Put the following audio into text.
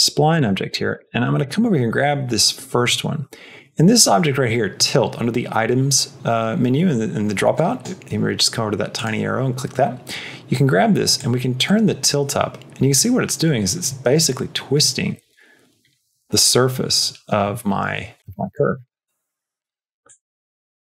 spline object here, and I'm going to come over here and grab this first one. And this object right here, tilt, under the items menu in the dropout, maybe just come over to that tiny arrow and click that. You can grab this and we can turn the tilt up. And you can see what it's doing is it's basically twisting the surface of my curve.